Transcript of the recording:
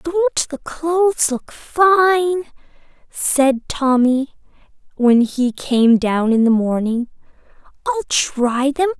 "Don't the clothes look fine?" said Tommy when he came down in the morning. "I'll try them